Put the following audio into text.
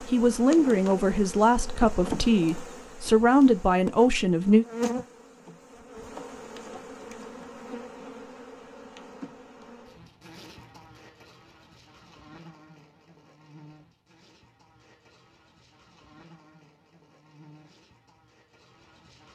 He was lingering over his last cup of tea, surrounded by an ocean of new...